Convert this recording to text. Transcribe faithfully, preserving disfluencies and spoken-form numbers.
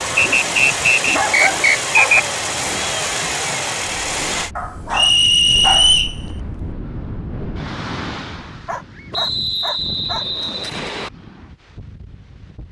(no speech)